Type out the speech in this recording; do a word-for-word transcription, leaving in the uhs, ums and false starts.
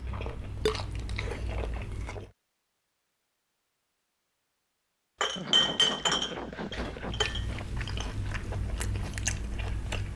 (no speech)